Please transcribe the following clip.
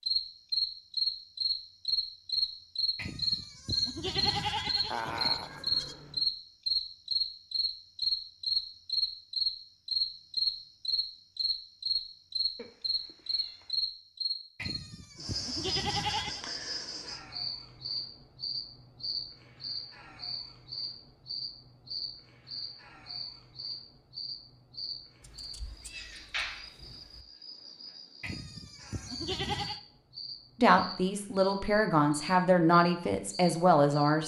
Doubt these little paragons have their naughty fits as well as ours.